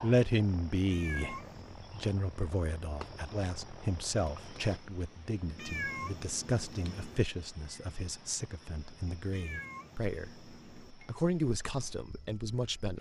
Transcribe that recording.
Let him be. General Pervoyedov at last himself checked with dignity the disgusting officiousness of his sycophant in the grave. Prayer, according to his custom, and was much spent